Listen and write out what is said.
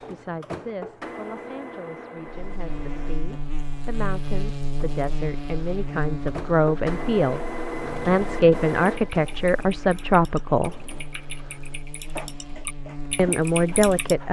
Besides this, the Los Angeles region has the sea, the mountains, the desert, and many kinds of grove and field. Landscape and architecture are subtropical. A more delicate